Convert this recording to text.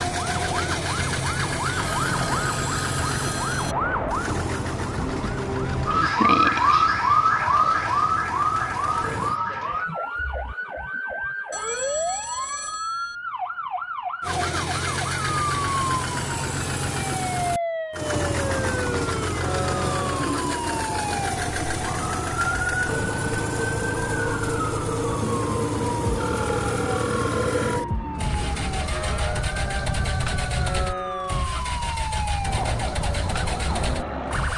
(no speech)